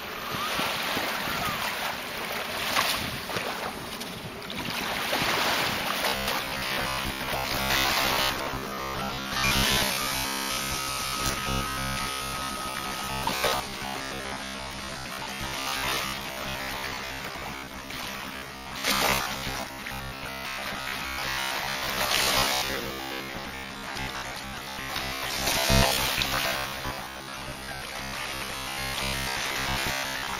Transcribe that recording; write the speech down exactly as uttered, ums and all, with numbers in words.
(no speech)